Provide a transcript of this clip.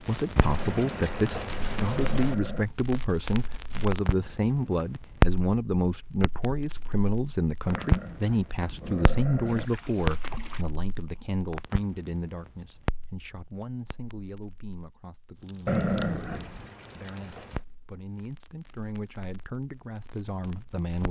Was it possible that this stolidly respectable person was of the same blood as one of the most notorious criminals in the country? Then he passed through the same door as before, and the light of the candle framed it in the darkness, and shot one single yellow beam across the gloom. Baronet. But in the instant during which I had turned to grasp his arm, the man